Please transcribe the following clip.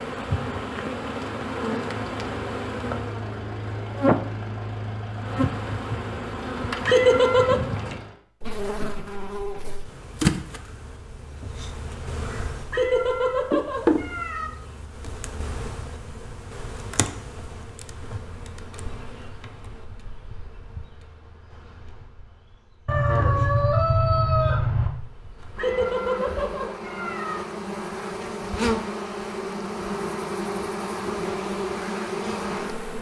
(no speech)